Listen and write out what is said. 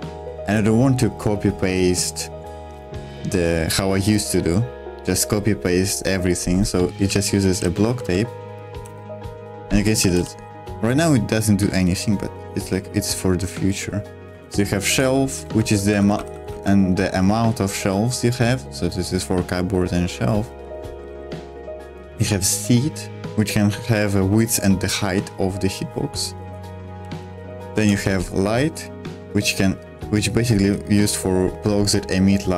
and I don't want to copy paste how I used to do, just copy paste everything. So it just uses a block tape, and you can see that right now it doesn't do anything, but it's like it's for the future. So you have shelf, which is the amount of shelves you have. So this is for cupboard and shelf. You have seat, which can have a width and the height of the hitbox. Then you have light, which basically used for blocks that emit light.